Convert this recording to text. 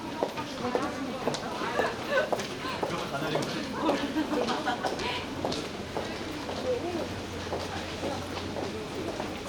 (no speech)